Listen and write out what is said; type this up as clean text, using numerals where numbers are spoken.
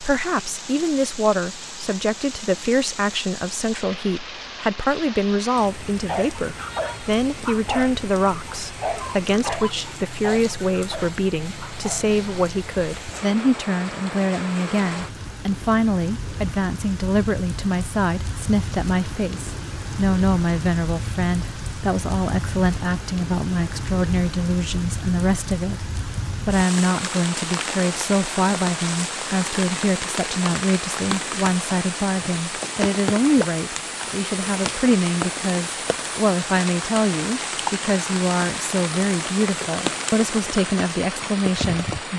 Perhaps even this water, subjected to the fierce action of central heat, had partly been resolved into vapor. Then he returned to the rocks, against which the furious waves were beating, to save what he could. Then he turned and glared at me again, and finally, advancing deliberately to my side, sniffed at my face. No, my venerable friend. That was all excellent acting about my extraordinary delusions and the rest of it. But I am not going to be carried so far by them as to adhere to such an outrageously one-sided bargain. But it is only right that you should have a pretty name because, well, if I may tell you, because you are so very beautiful. Notice was taken of the exclamation,